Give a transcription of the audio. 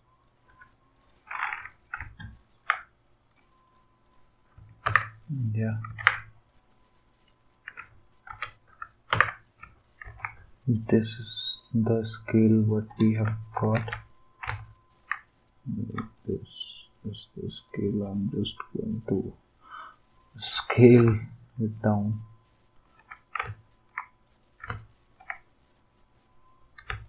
Yeah. This is the scale what we have got. This is the scale. I'm just going to scale it down.